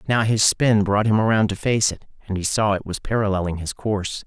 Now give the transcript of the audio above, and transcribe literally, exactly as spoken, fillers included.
Now his spin brought him around to face it, and he saw it was paralleling his course.